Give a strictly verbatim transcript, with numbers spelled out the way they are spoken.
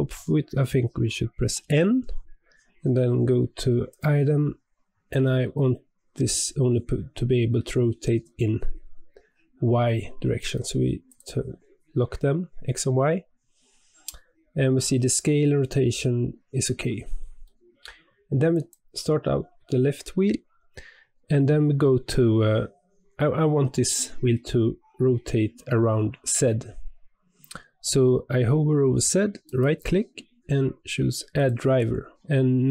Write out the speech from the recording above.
I think we should press N and then go to item, and I want this only to be able to rotate in Y direction. So we lock them, X and Y, and we see the scale and rotation is okay. And then we start out the left wheel, and then we go to uh, I, I want this wheel to rotate around Z. So I hover over Z, right click and choose add driver, and